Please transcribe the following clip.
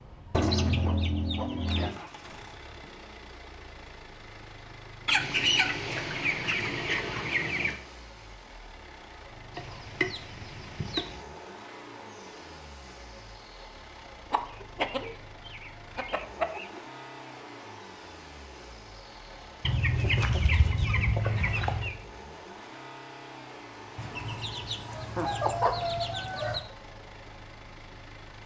(no speech)